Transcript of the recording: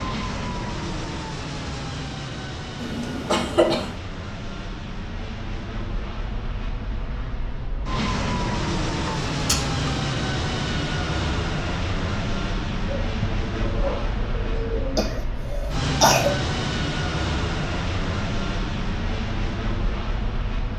(no speech)